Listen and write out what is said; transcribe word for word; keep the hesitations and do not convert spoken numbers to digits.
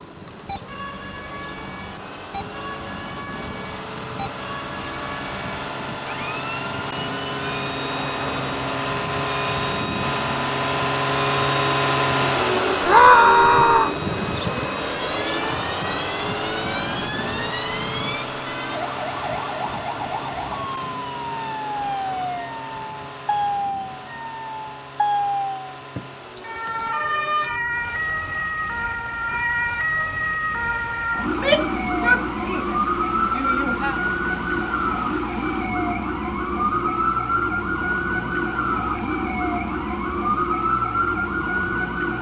(no speech)